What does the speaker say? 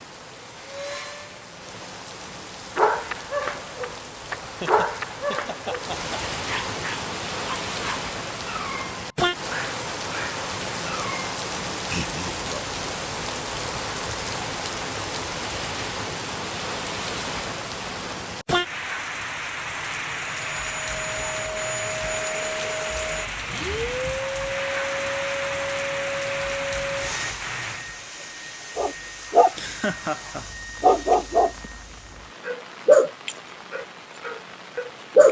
(no speech)